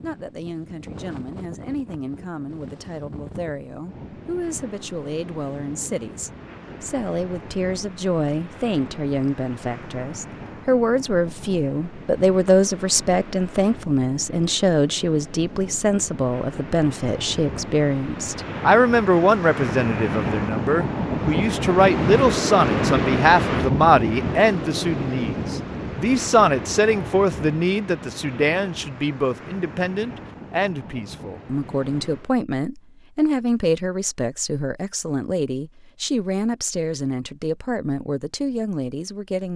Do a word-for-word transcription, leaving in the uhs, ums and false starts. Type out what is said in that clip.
Not that the young country gentleman has anything in common with the titled Lothario, who is habitually a dweller in cities. Sally, with tears of joy, thanked her young benefactress. Her words were few, but they were those of respect and thankfulness, and showed she was deeply sensible of the benefit she experienced. I remember one representative of their number, who used to write little sonnets on behalf of the Mahdi and the Sudanese. These sonnets setting forth the need that the Sudan should be both independent and peaceful. According to appointment, and having paid her respects to her excellent lady, she ran upstairs and entered the apartment where the two young ladies were getting